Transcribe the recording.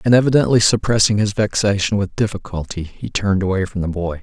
and evidently suppressing his vexation with difficulty, he turned away from the boy.